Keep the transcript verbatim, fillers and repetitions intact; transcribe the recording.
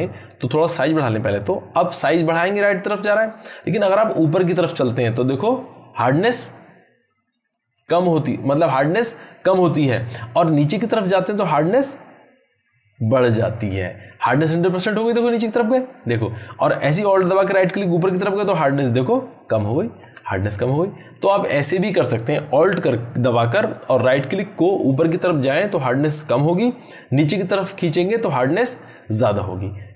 तो थोड़ा साइज बढ़ा लें पहले। तो अब साइज बढ़ाएंगे, राइट तरफ जा रहा है, लेकिन अगर आप ऊपर की तरफ चलते हैं तो देखो हार्डनेस कम होती, मतलब हार्डनेस कम होती है, और नीचे की तरफ जाते हैं तो हार्डनेस बढ़ जाती है। हार्डनेस हंड्रेड परसेंट हो गई, देखो नीचे की तरफ गए देखो, और ऐसी ऑल्ट दबा के राइट क्लिक ऊपर की तरफ गए तो हार्डनेस देखो कम हो गई, हार्डनेस कम हो गई। तो आप ऐसे भी कर सकते हैं, ऑल्ट कर दबाकर और राइट क्लिक को ऊपर की तरफ जाएं तो हार्डनेस कम होगी, नीचे की तरफ खींचेंगे तो हार्डनेस ज़्यादा होगी।